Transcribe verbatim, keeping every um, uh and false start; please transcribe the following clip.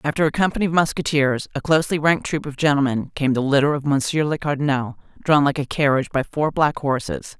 After a company of musketeers, a closely ranked troop of gentlemen, came the litter of Monsieur le Cardinal, drawn like a carriage by four black horses.